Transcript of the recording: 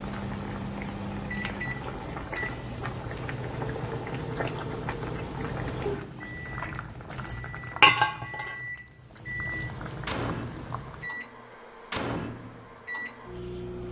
(no speech)